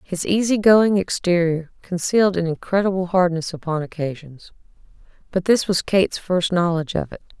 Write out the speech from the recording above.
His easygoing exterior concealed an incredible hardness upon occasions. But this was Kate's first knowledge of it.